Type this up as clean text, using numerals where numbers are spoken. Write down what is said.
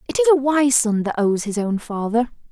It is a wise son that owes his own father.